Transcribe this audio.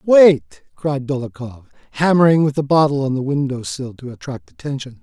"Wait!" cried Dólokhov, hammering with the bottle on the windowsill to attract attention.